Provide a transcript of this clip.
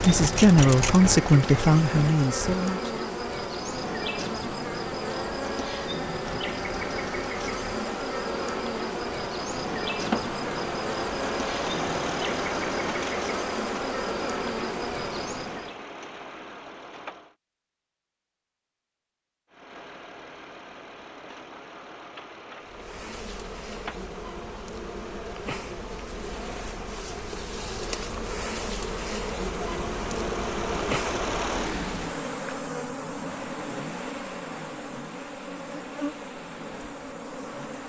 Mrs. General consequently found her knees so much.